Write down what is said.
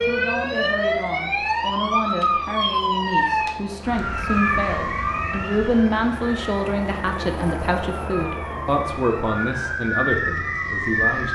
Till dawn they hurried on a wonder, carrying Eunice, whose strength soon failed, and Reuben manfully shouldering the hatchet and the pouch of food. Thoughts were upon this and other things as he lounged